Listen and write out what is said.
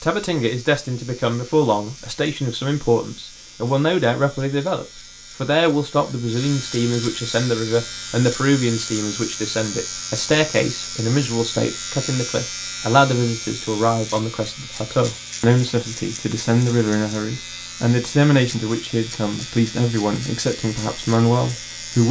Tabatinga is destined to become before long a station of some importance, and will no doubt rapidly develop, for there will stop the Brazilian steamers which ascend the river and the Peruvian steamers which descend it. A staircase, in a miserable state, cut in the cliff, allowed the visitors to arrive on the crest of the plateau. No necessity to descend the river in a hurry, and the determination to which he had come pleased everyone excepting perhaps Manuel,